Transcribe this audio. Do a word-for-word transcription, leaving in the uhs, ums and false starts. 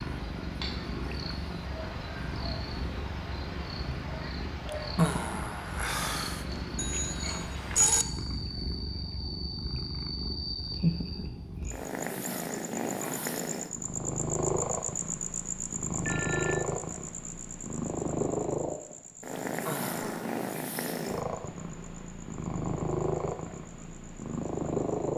(no speech)